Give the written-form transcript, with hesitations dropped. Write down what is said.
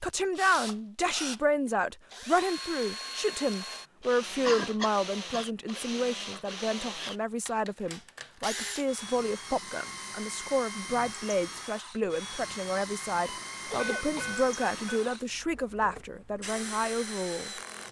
Cut him down, dash his brains out, run him through, shoot him, were a few of the mild and pleasant insinuations that went off on every side of him, like a fierce volley of popguns, and a score of bright blades flashed blue and threatening on every side, while the prince broke out into another shriek of laughter that rang high over all.